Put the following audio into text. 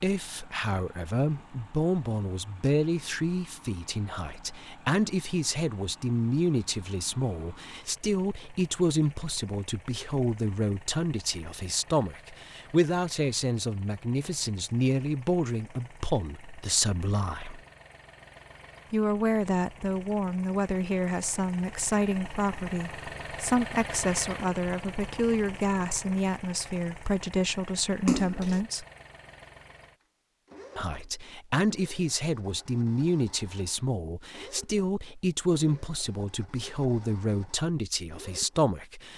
If, however, Bon-Bon was barely 3 feet in height, and if his head was diminutively small, still it was impossible to behold the rotundity of his stomach without a sense of magnificence nearly bordering upon the sublime. You are aware that, though warm, the weather here has some exciting property, some excess or other of a peculiar gas in the atmosphere prejudicial to certain temperaments. Height, and if his head was diminutively small, still it was impossible to behold the rotundity of his stomach